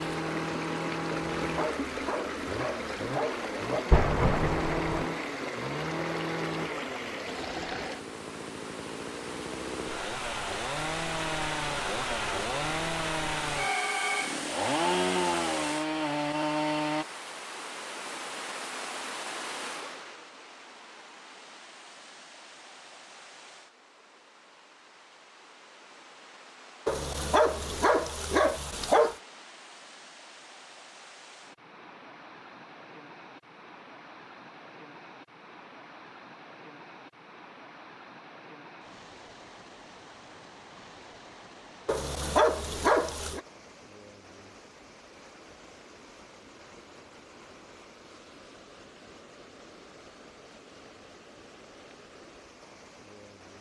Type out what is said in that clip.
(no speech)